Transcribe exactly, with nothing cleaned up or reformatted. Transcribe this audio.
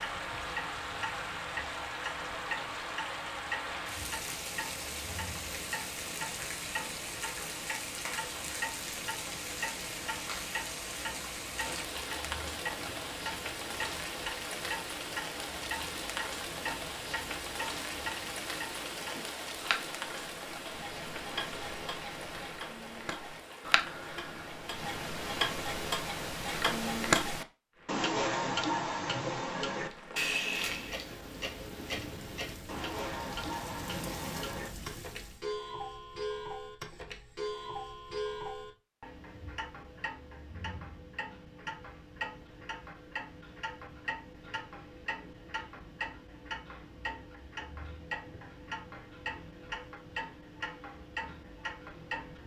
(no speech)